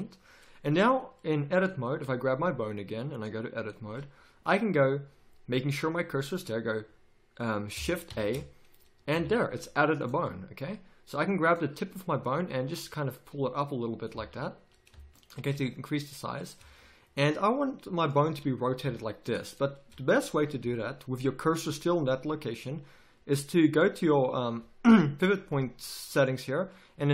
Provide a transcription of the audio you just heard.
And now in edit mode, if I grab my bone again and I go to edit mode, I can go, making sure my cursor is there, go Shift A, and there, it's added a bone, okay? So I can grab the tip of my bone and just kind of pull it up a little bit like that, okay, to increase the size. And I want my bone to be rotated like this, but the best way to do that, with your cursor still in that location, is to go to your pivot point settings here, and